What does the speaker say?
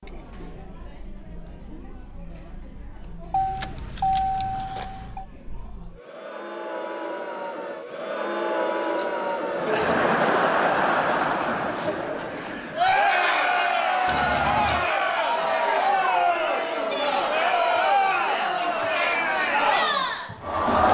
(no speech)